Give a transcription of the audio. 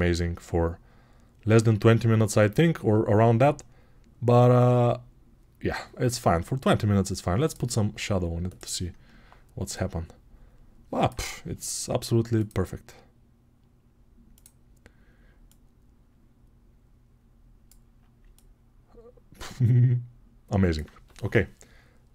amazing for less than 20 minutes, I think, or around that. But yeah, it's fine. For 20 minutes, it's fine. Let's put some shadow on it to see what's happened. Wow, it's absolutely perfect. Amazing. Okay.